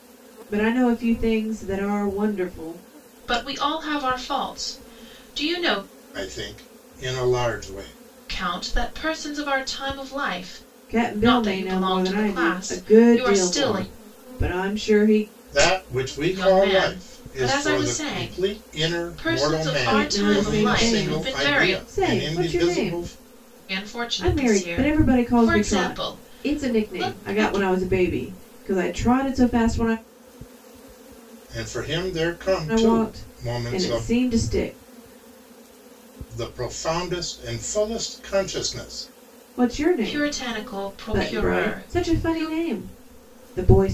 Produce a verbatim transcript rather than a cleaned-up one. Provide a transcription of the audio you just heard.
But I know a few things that are wonderful. But we all have our faults. Do you know, I think, in a large way, Count, that persons of our time of life, Captain Bill may know more than I do, a good deal still, but I'm sure he... That which we call man, life is for the saying, complete inner mortal man, of our time of life have been very... Say, what's your name? Unfortunate I'm married, but everybody calls for me example, Trot. It's a nickname look, I got when I was a baby, because I trotted so fast when I... And for him there come, I too, walked, moments and it of... seemed to stick. The profoundest and fullest consciousness. What's your name? Puritanical Procureur. Such a funny name. The boy